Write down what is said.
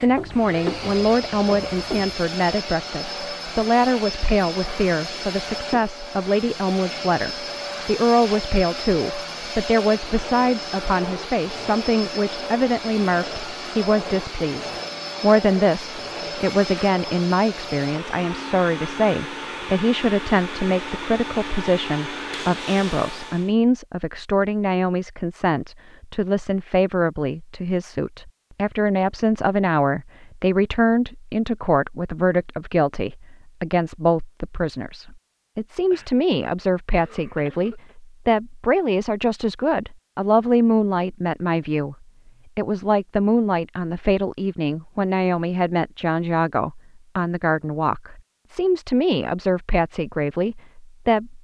The next morning, when Lord Elmwood and Sandford met at breakfast, the latter was pale with fear for the success of Lady Elmwood's letter. The Earl was pale too, but there was besides upon his face something which evidently marked he was displeased. More than this, it was again in my experience, I am sorry to say, that he should attempt to make the critical position of Ambrose a means of extorting Naomi's consent to listen favorably to his suit. After an absence of an hour, they returned into court with a verdict of guilty against both the prisoners. "It seems to me," observed Patsy gravely, "that Brayley's are just as good." A lovely moonlight met my view. It was like the moonlight on the fatal evening when Naomi had met John Jago on the garden walk. "It seems to me," observed Patsy gravely, "that